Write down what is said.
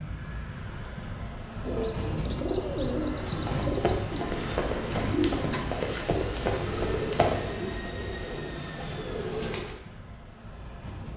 (no speech)